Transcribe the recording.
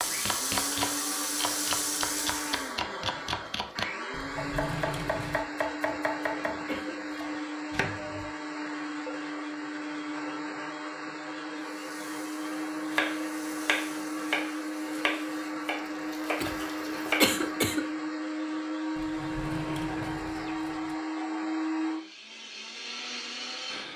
(no speech)